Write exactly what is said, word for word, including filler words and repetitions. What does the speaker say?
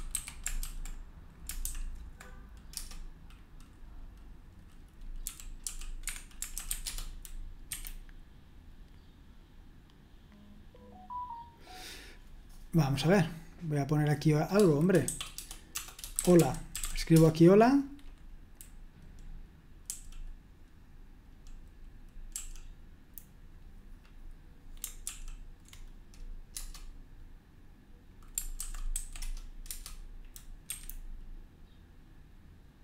Vamos a ver. Voy a poner aquí algo, hombre. Hola. Escribo aquí hola.